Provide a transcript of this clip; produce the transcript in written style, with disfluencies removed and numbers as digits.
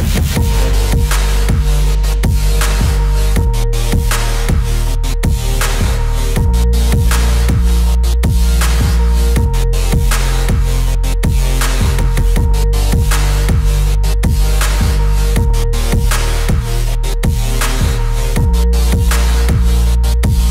(no speech)